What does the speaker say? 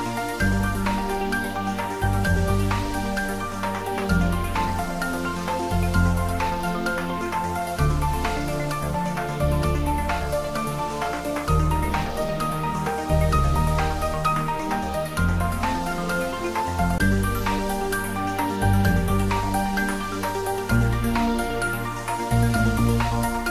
(no speech)